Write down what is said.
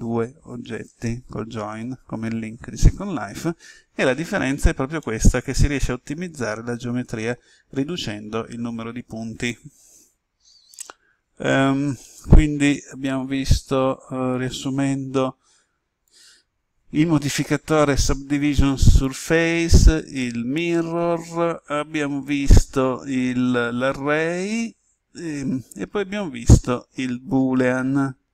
2 oggetti col join come il link di Second Life, e la differenza è proprio questa, che si riesce a ottimizzare la geometria riducendo il numero di punti. Quindi abbiamo visto, riassumendo, il modificatore Subdivision Surface, il mirror, abbiamo visto l'array e poi abbiamo visto il boolean.